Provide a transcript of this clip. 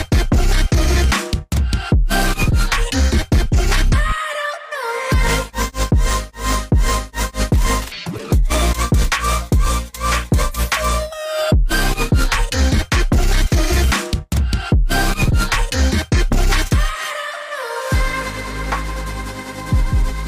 (no speech)